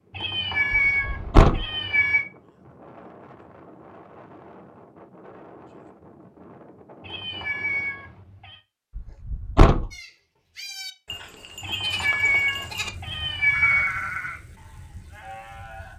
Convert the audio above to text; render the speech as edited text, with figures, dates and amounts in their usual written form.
(no speech)